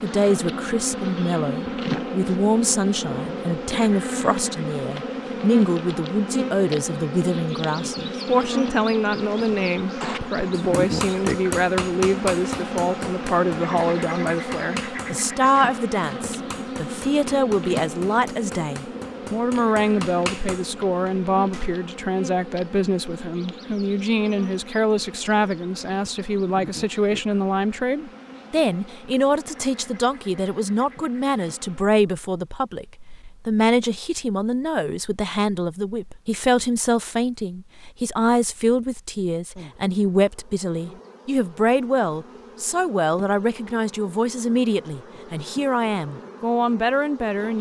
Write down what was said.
The days were crisp and mellow, with warm sunshine and a tang of frost in the air, mingled with the woodsy odours of the withering grasses. Fortune telling not know the name, cried the boy, seeming to be rather relieved by this default on the part of the hollow down by the flare. The star of the dance. The theatre will be as light as day. Mortimer rang the bell to pay the score, and Bob appeared to transact that business with him, whom Eugene, in his careless extravagance, asked if he would like a situation in the lime trade. Then, in order to teach the donkey that it was not good manners to bray before the public, the manager hit him on the nose with the handle of the whip. He felt himself fainting, his eyes filled with tears, and he wept bitterly. "You have brayed well, so well that I recognised your voices immediately, and here I am." "Go on better and better, and